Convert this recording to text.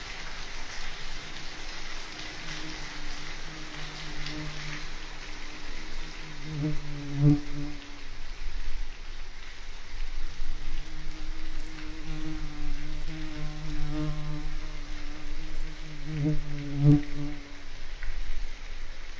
(no speech)